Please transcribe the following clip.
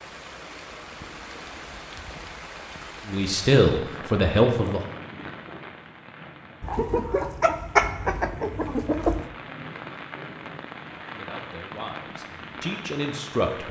We still, for the health of the... Without their wives, teach and instruct